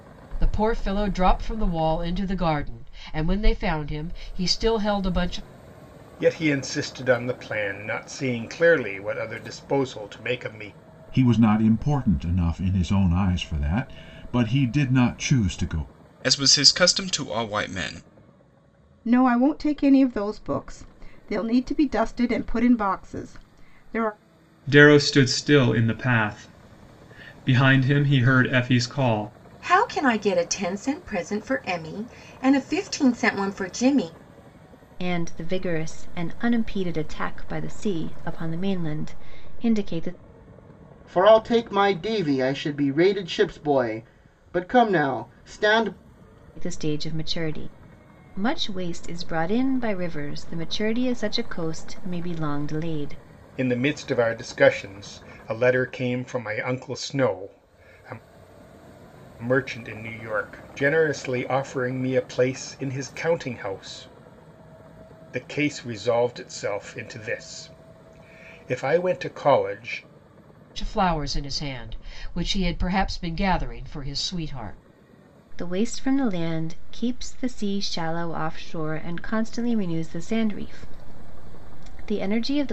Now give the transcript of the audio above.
The poor fellow dropped from the wall into the garden, and when they found him he still held a bunch of... Yet he insisted on the plan, not seeing clearly what other disposal to make of me. He was not important enough in his own eyes for that, but he did not choose to go. As was his custom to all white men. No, I won't take any of those books. They'll need to be dusted and put in boxes. Darrow stood still in the path. Behind him he heard Effie's call. How can I get a 10-cent present for Emmy and a 15-cent one for Jimmy? And the vigorous and unimpeded attack by the sea upon the mainland indicated. For I'll take my Davy, I should be rated ship's boy. But come now, stand... The stage of maturity. Much waste is brought in by rivers. The maturity of such a coast may be long delayed. In the midst of our discussions, a letter came from my Uncle Snow, a merchant in New York, generously offering me a place in his counting house. The case resolved itself into this. If I went to college... flowers in his hand, which he had perhaps been gathering for his sweetheart. The waste from the land keeps the sea shallow offshore and constantly renews the sand reef. The energy of the